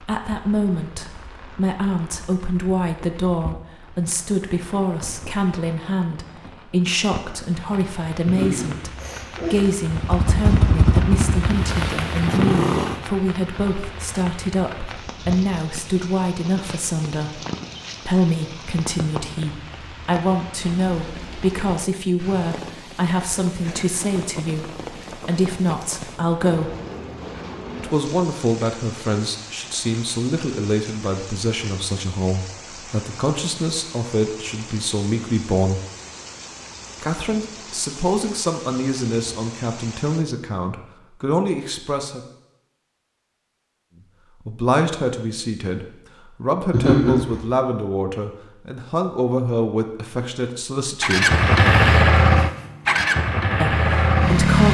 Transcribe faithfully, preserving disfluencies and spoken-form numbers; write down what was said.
At that moment, my aunt opened wide the door and stood before us, candle in hand, in shocked and horrified amazement, gazing alternately at Mister Huntingdon and me, for we had both started up, and now stood wide enough asunder. "Tell me," continued he, "I want to know, because if you were, I have something to say to you, and if not, I'll go." It was wonderful that her friends should seem so little elated by the possession of such a home, that the consciousness of it should be so meekly borne. Catherine, supposing some uneasiness on Captain Tilney's account, could only express her, obliged her to be seated, rubbed her temples with lavender water, and hung over her with affectionate solicitude.